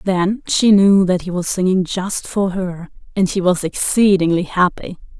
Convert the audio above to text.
Then she knew that he was singing just for her, and she was exceedingly happy.